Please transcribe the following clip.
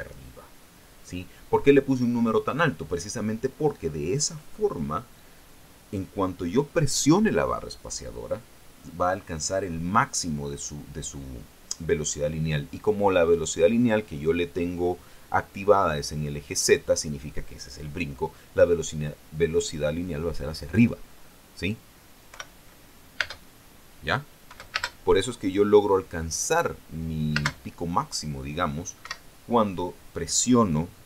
arriba. ¿Sí? ¿Por qué le puse un número tan alto? Precisamente porque de esa forma, en cuanto yo presione la barra espaciadora, va a alcanzar el máximo de su velocidad lineal. Y como la velocidad lineal que yo le tengo activada es en el eje Z, significa que ese es el brinco, la velocidad lineal va a ser hacia arriba. ¿Sí? ¿Ya? Por eso es que yo logro alcanzar mi pico máximo, digamos, cuando presiono